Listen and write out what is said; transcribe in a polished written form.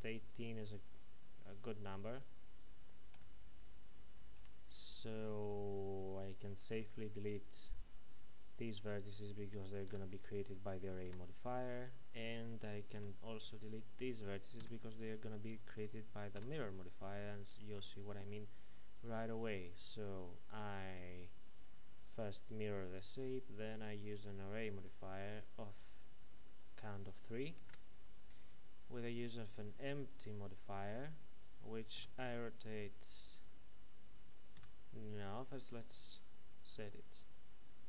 18 is a good number, so I can safely delete these vertices because they're gonna be created by the array modifier, and I can also delete these vertices because they are gonna be created by the mirror modifier, and you'll see what I mean right away. So I first mirror the shape, then I use an array modifier of count of 3 with the use of an empty modifier, which I rotate. Now first let's set it.